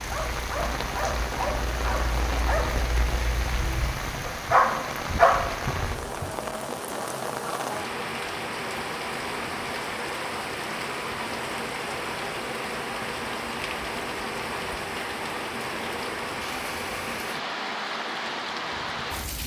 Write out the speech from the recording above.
(no speech)